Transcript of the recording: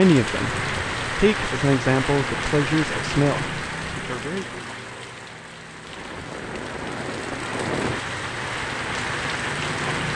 Any of them. Take, as an example, the pleasures of smell, which are very